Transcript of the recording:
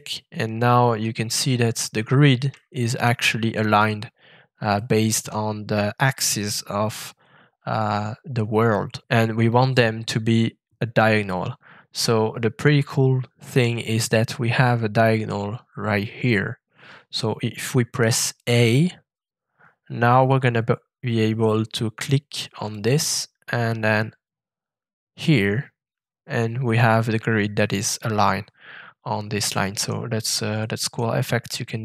and now you can see that the grid is actually aligned based on the axis of the world, and we want them to be a diagonal. So the pretty cool thing is that we have a diagonal right here. So if we press A, now we're going to be able to click on this and then here, and we have the grid that is aligned on this line. So that's a cool effect you can